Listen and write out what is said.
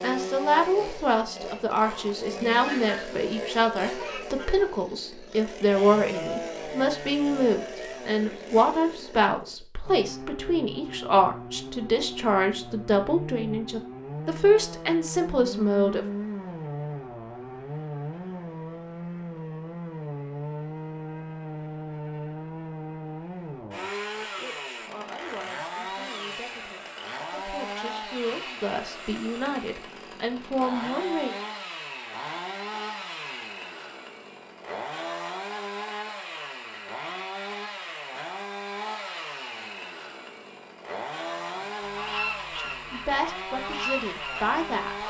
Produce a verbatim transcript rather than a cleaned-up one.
As the lateral thrust of the arches is now met by each other, the pinnacles, if there were any, must be removed, and waterspouts placed between each arch to discharge the double drainage. The first and simplest mode of will thus be united and form one ring. Best represented by that